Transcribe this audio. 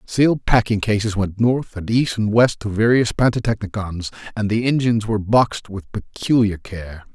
Sealed packing cases went north and east and west to various Pantotechnicons, and the engines were boxed with peculiar care.